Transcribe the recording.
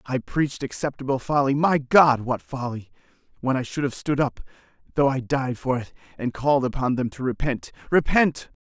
I preached acceptable folly. My God, what folly! When I should have stood up, though I died for it, and called upon them to repent. Repent!